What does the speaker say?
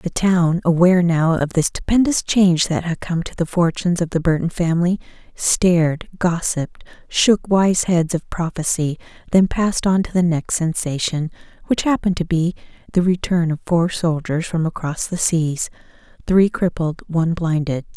The town, aware now of the stupendous change that had come to the fortunes of the Burton family, stared, gossiped, shook wise heads of prophecy, then passed on to the next sensation, which happened to be the return of 4 soldiers from across the seas, 3 crippled, 1 blinded,